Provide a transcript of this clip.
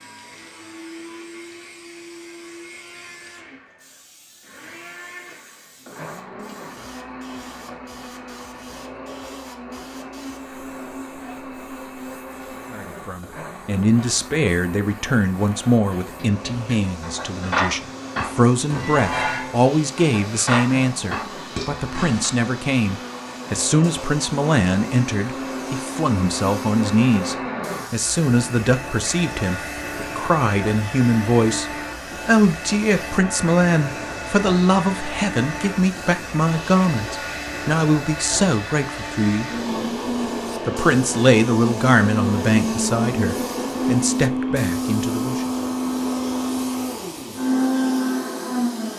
And in despair they returned once more with empty hands to the magician. The frozen breath always gave the same answer, but the prince never came. As soon as Prince Milan entered, he flung himself on his knees. As soon as the duck perceived him, it cried in a human voice, "Oh dear Prince Milan, for the love of heaven give me back my garment, and I will be so grateful to you." The prince laid the little garment on the bank beside her, and stepped back into the bushes.